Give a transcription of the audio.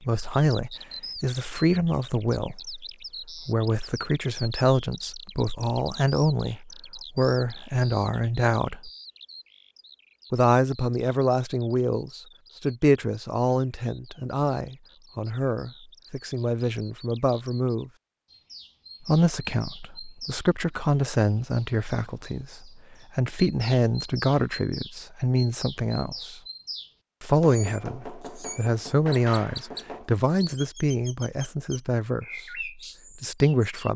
most highly is the freedom of the will, wherewith the creatures of intelligence, both all and only, were and are endowed. With eyes upon the everlasting wheels stood Beatrice all intent, and I on her, fixing my vision from above removed. On this account the Scripture condescends unto your faculties, and feet and hands to God attributes, and means something else. Following heaven, that has so many eyes, divides this being by essences diverse, distinguished from